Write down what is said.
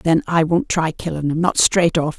then I won't try killing him, not straight off.